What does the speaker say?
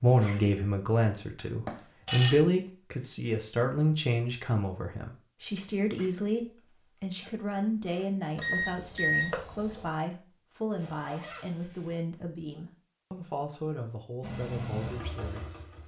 Mona gave him a glance or two, and Billy could see a startling change come over him. She steered easily, and she could run day and night without steering, close by, full and by, and with the wind abeam. The falsehood of the whole set of vulgar stories.